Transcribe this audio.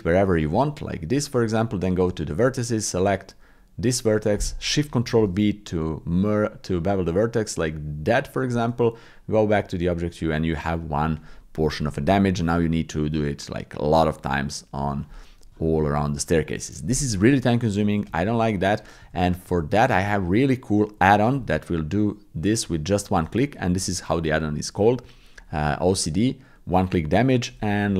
wherever you want, like this for example, then go to the vertices, select this vertex, Shift-Control-B to bevel the vertex like that for example, go back to the object view and you have one portion of a damage, and now you need to do it like a lot of times on all around the staircases. This is really time consuming, I don't like that, and for that I have really cool add-on that will do this with just one click, and this is how the add-on is called, OCD, one-click damage, and